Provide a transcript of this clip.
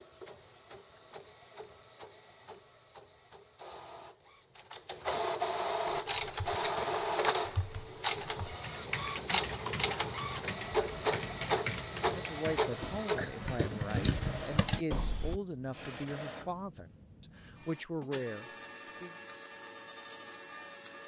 Wife at home, if I'm right, and kids old enough to be her father, which were rare.